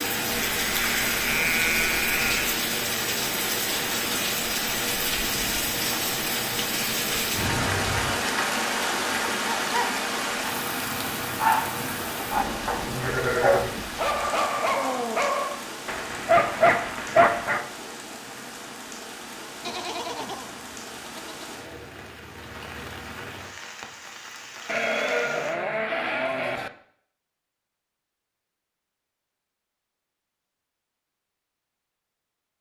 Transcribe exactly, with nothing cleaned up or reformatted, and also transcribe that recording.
(no speech)